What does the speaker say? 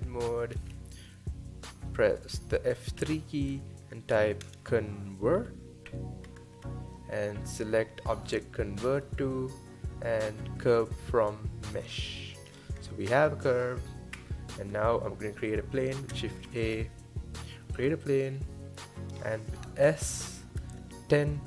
mode, press the F3 key and type convert and select object convert to and curve from mesh. So we have a curve, and now I'm going to create a plane with Shift A, create a plane, and with S 10